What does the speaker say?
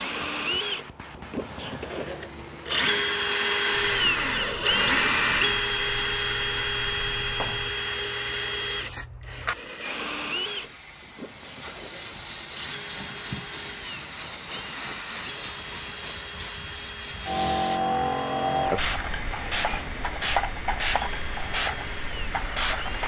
(no speech)